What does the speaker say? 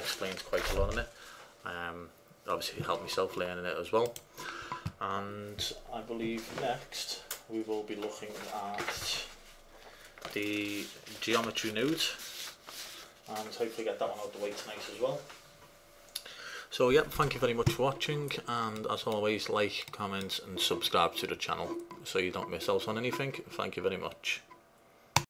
explains quite a lot on it. Obviously helped myself learning it as well. And I believe next we will be looking at the Geometry Nude, and hopefully get that one out of the way tonight as well. So yeah, thank you very much for watching, and as always, like, comment and subscribe to the channel so you don't miss out on anything. Thank you very much.